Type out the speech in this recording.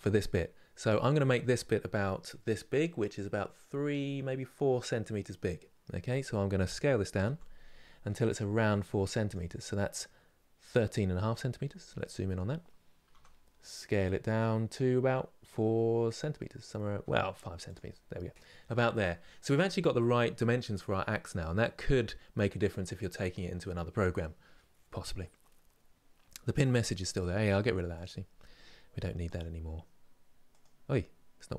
for this bit. So I'm going to make this bit about this big, which is about 3, maybe 4 centimeters big. Okay, so I'm going to scale this down until it's around 4 centimeters. So that's 13.5 centimeters. So let's zoom in on that. Scale it down to about 4 centimeters, somewhere, well, 5 centimeters. There we go, about there. So we've actually got the right dimensions for our axe now, and that could make a difference if you're taking it into another program, possibly. The pin message is still there. Yeah, I'll get rid of that actually. We don't need that anymore. Oi, it's not